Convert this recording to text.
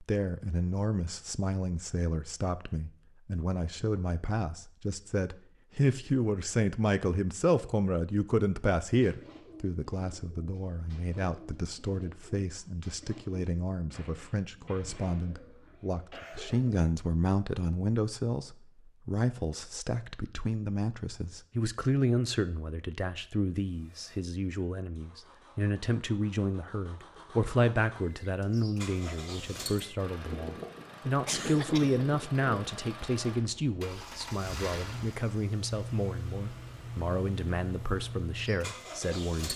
There, an enormous, smiling sailor stopped me, and when I showed my pass, just said, "If you were St. Michael himself, comrade, you couldn't pass here." Through the glass of the door, I made out the distorted face and gesticulating arms of a French correspondent. Locked machine guns were mounted on windowsills, rifles stacked between the mattresses. He was clearly uncertain whether to dash through these, his usual enemies, in an attempt to rejoin the herd, or fly backward to that unknown danger which had first startled them all. "Not skillfully enough now to take place against you, Will," smiled Rollin, recovering himself more and more. "Morrow and demand the purse from the sheriff," said Warrington.